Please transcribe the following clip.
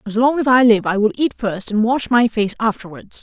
As long as I live, I will eat first and wash my face afterwards.